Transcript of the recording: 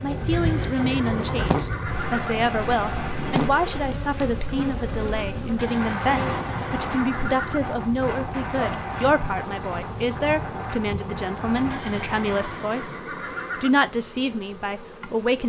My feelings remain unchanged, as they ever will, and why should I suffer the pain of a delay in giving them vent, which can be productive of no earthly good? Your part, my boy, is there?" demanded the gentleman, in a tremulous voice. "Do not deceive me by awakening